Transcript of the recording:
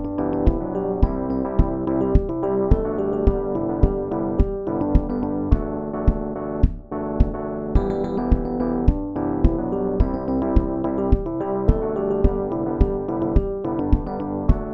(no speech)